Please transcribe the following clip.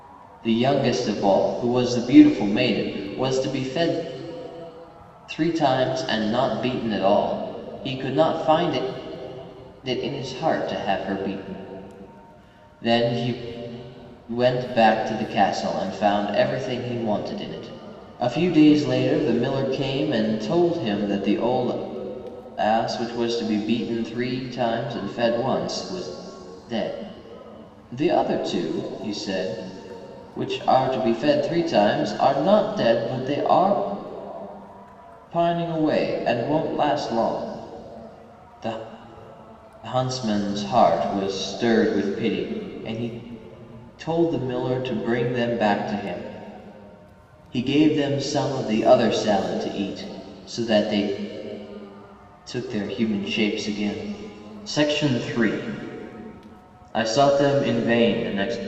The youngest of all, who was the beautiful maiden, was to be fed 3 times and not beaten at all. He could not find it in his heart to have her beaten. Then he went back to the castle and found everything he wanted in it. A few days later the miller came and told him that the old ass, which was to be beaten 3 times and fed once, was dead. The other 2, he said, which are to be fed 3 times, are not dead, but they are pining away and won't last long. The huntsman's heart was stirred with pity, and he told the miller to bring them back to him. He gave them some of the other salad to eat, so that they took their human shapes again. Section 3. I sought them in vain the next